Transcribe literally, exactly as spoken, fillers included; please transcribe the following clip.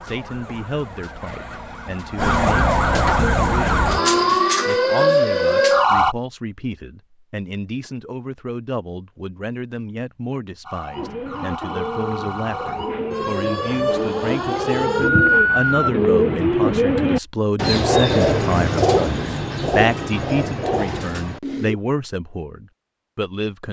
Satan beheld their plight, and to his if only thus repulse repeated, and indecent overthrow doubled, would render them yet more despised, and to their foes a laughter. For in view stood rank of seraphim, another row in posture to explode their second fire of thunder. Back defeated to return, they worse abhorred, but live